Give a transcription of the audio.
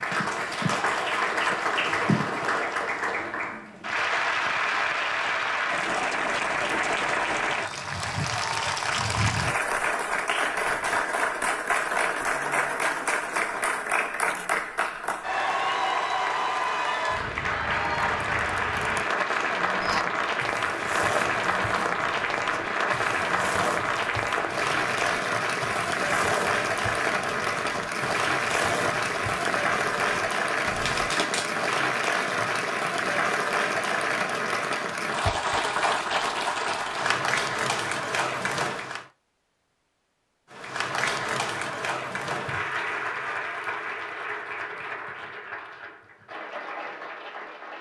(no speech)